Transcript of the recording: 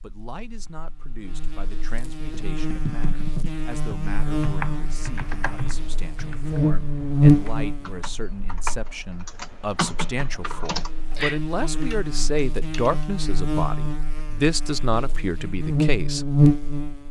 But light is not produced by the transmutation of matter, as though matter were in receipt of a substantial form, and light were a certain inception of substantial form. But unless we are to say that darkness is a body, this does not appear to be the case.